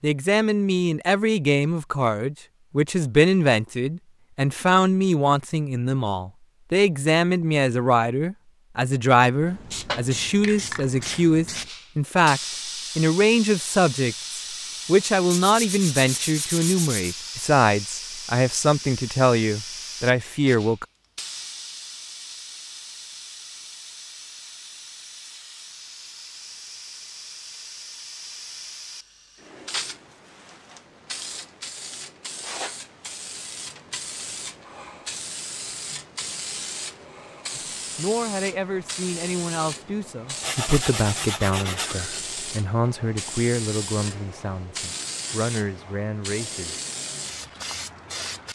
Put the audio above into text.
They examined me in every game of cards which has been invented, and found me wanting in them all. They examined me as a rider, as a driver, as a shootist, as a cueist, in fact, in a range of subjects which I will not even venture to enumerate. Besides, I have something to tell you that I fear will Nor had I ever seen anyone else do so. He put the basket down on the step, and Hans heard a queer little grumbling sound. Runners ran races.